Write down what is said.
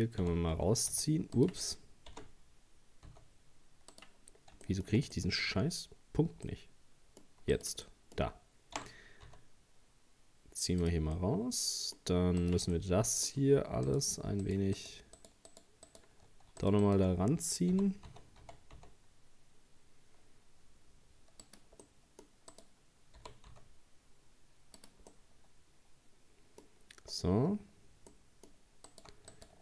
Hier können wir mal rausziehen. Ups. Wieso kriege ich diesen scheiß Punkt nicht? Jetzt. Da. Ziehen wir hier mal raus. Dann müssen wir das hier alles ein wenig doch nochmal da ranziehen. So.